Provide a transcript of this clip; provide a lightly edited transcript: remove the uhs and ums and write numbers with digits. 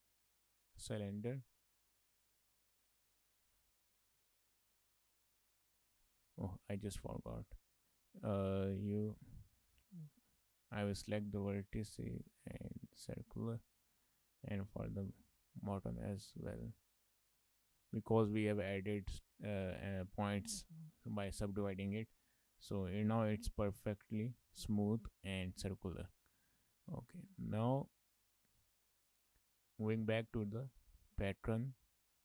cylinder. Oh, I just forgot. I will select the vertices and circular, and for the bottom as well, because we have added points by subdividing it. So now it's perfectly smooth and circular. Okay, now moving back to the pattern